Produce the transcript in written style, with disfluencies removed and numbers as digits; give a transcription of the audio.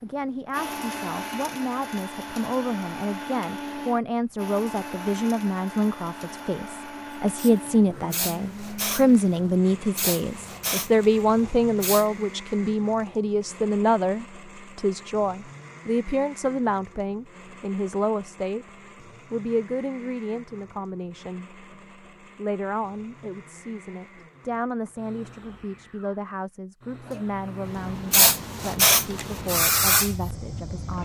Again he asked himself what madness had come over him, and again for an answer rose up the vision of Magdalen Crawford's face, as he had seen it that day, crimsoning beneath his gaze. If there be one thing in the world which can be more hideous than another, 'tis joy. The appearance of the mountebank, in his low estate, would be a good ingredient in the combination. Later on, it would season it. Down on the sandy strip of beach below the houses, groups of men were lounging back, threatening to speak before it every vestige of his honor.